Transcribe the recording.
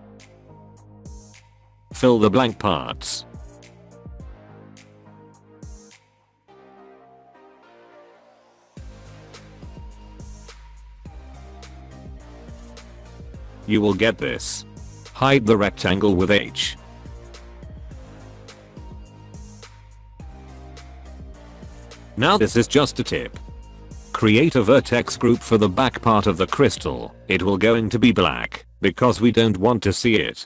Fill the blank parts. You will get this. Hide the rectangle with H. Now this is just a tip. Create a vertex group for the back part of the crystal. It will going to be black, because we don't want to see it.